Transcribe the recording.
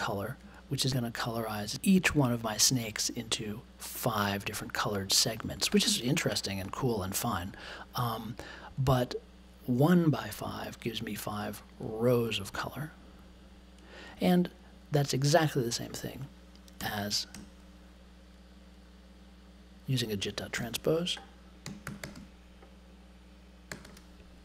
color, which is going to colorize each one of my snakes into 5 different colored segments, which is interesting and cool and fun. But 1 by 5 gives me 5 rows of color. And that's exactly the same thing as using a JIT.transpose.